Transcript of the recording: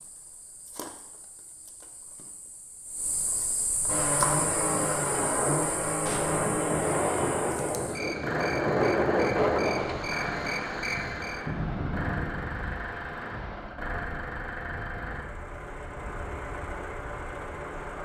(no speech)